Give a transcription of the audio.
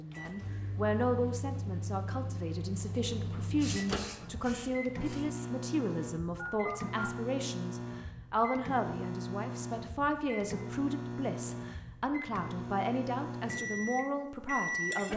them, where noble sentiments are cultivated in sufficient profusion to conceal the pitiless materialism of thoughts and aspirations, Alvan Hurley and his wife spent 5 years of prudent bliss, unclouded by any doubt as to the moral propriety of